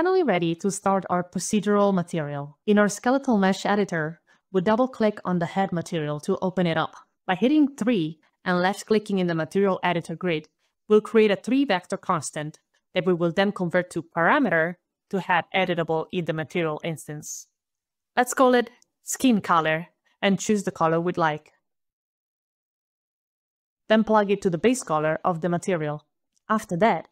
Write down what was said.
Finally ready to start our procedural material. In our skeletal mesh editor, we double-click on the head material to open it up. By hitting 3 and left-clicking in the material editor grid, we'll create a 3-vector constant that we will then convert to parameter to have editable in the material instance. Let's call it skin color and choose the color we'd like. Then plug it to the base color of the material. After that,